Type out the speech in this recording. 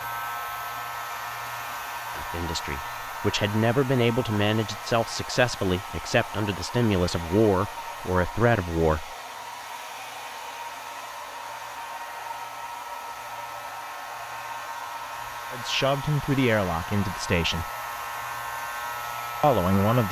Industry, which had never been able to manage itself successfully except under the stimulus of war or a threat of war. Shoved him through the airlock into the station. Following one of